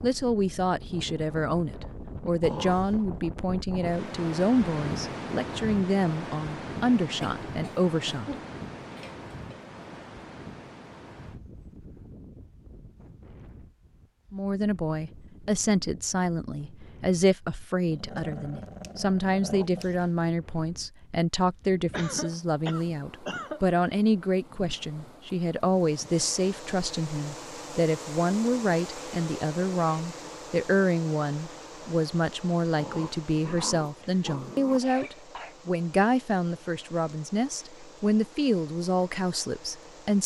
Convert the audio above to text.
Little we thought he should ever own it, or that John would be pointing it out to his own boys, lecturing them on undershot and overshot. More than a boy assented silently, as if afraid to utter the name. Sometimes they differed on minor points, and talked their differences lovingly out. But on any great question, she had always this safe trust in him, that if one were right and the other wrong, the erring one was much more likely to be herself than John. It was out when Guy found the first robin's nest, when the field was all cowslips, and